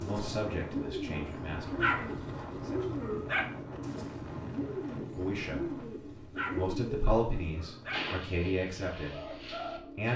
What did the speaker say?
most subject to this change of master. Oisha. Most of the Peloponnese, Arcadia excepted, and